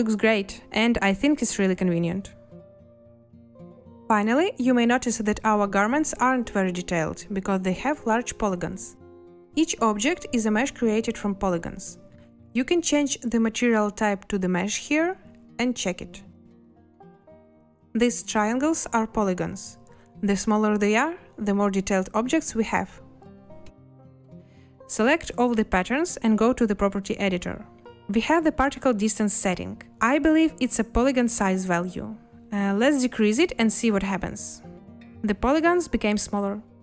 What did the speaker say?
Looks great, and I think it's really convenient. Finally, you may notice that our garments aren't very detailed, because they have large polygons. Each object is a mesh created from polygons. You can change the material type to the mesh here and check it. These triangles are polygons. The smaller they are, the more detailed objects we have. Select all the patterns and go to the property editor. We have the particle distance setting. I believe it's a polygon size value. Let's decrease it and see what happens. The polygons became smaller.